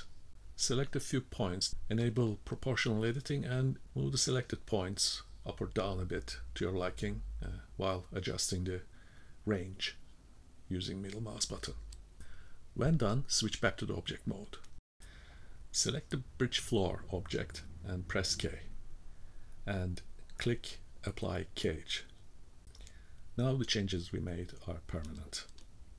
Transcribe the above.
Select a few points, enable proportional editing, and move the selected points up or down a bit to your liking while adjusting the range using middle mouse button. When done, switch back to the object mode. Select the bridge floor object and press K, and click Apply Cage. Now the changes we made are permanent.